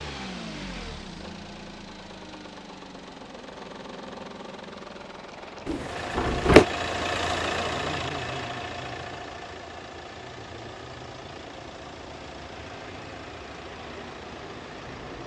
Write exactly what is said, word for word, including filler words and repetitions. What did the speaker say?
(no speech)